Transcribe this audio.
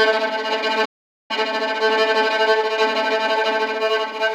(no speech)